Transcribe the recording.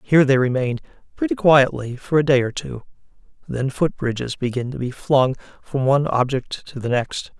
Here they remained pretty quietly for a day or two. Then footbridges began to be flung from one object to the next,